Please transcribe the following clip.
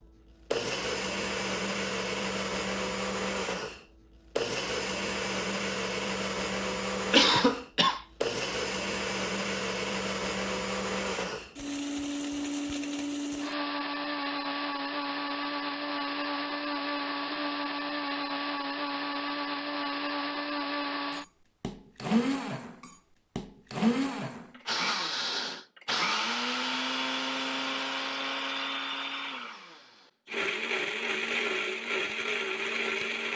(no speech)